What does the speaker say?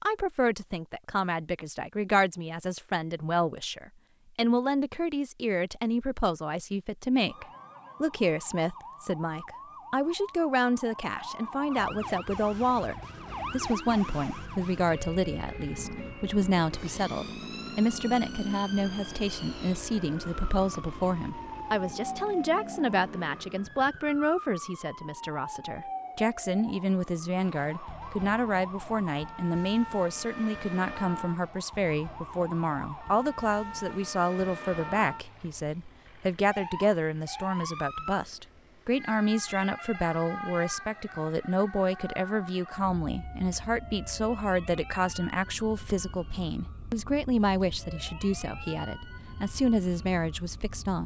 I prefer to think that Comrade Bickersdyke regards me as his friend and well-wisher, and will lend a courteous ear to any proposal I see fit to make." "Look here, Smith," said Mike. "I wish you'd go round to the cache and find out what's up with old Waller." This was one point, with regard to Lydia at least, which was now to be settled, and Mr. Bennet could have no hesitation in acceding to the proposal before him. "I was just telling Jackson about the match against Blackburn Rovers," he said to Mr. Rossiter. Jackson, even with his vanguard, could not arrive before night, and the main force certainly could not come from Harper's Ferry before tomorrow. "All the clouds that we saw a little further back," he said, "have gathered together, and the storm is about to bust." Great armies drawn up for battle were a spectacle that no boy could ever view calmly, and his heart beat so hard that it caused him actual physical pain. "It was greatly my wish that he should do so," he added, "as soon as his marriage was fixed on.